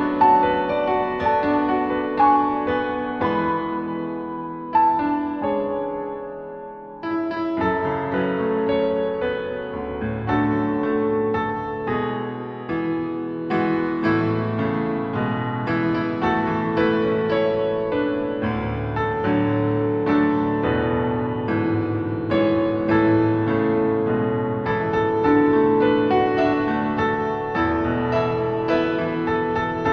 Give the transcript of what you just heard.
(no speech)